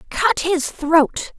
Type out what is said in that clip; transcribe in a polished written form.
Cut his throat!